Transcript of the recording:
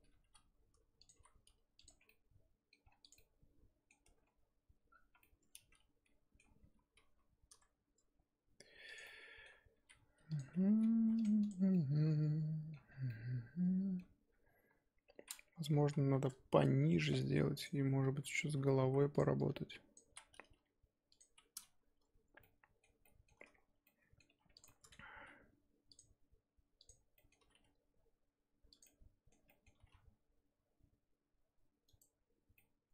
Возможно, надо пониже сделать и, может быть, еще с головой поработать.